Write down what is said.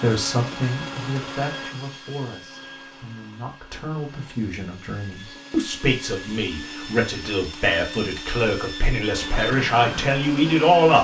There is something of the effect of a forest in the nocturnal profusion of dreams. Who speaks of me, wretched little barefooted clerk of penniless parish? I tell you, eat it all up.